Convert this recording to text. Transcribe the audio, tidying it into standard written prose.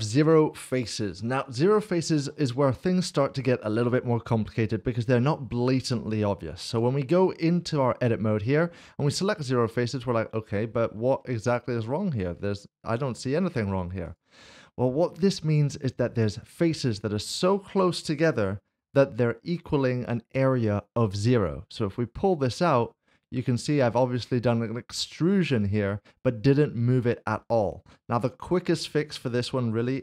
zero faces. Now, zero faces is where things start to get a little bit more complicated because they're not blatantly obvious. So when we go into our edit mode here and we select zero faces, we're like, okay, but what exactly is wrong here? I don't see anything wrong here. Well, what this means is that there's faces that are so close together that they're equaling an area of 0. So if we pull this out, you can see I've obviously done an extrusion here, but didn't move it at all. Now, the quickest fix for this one really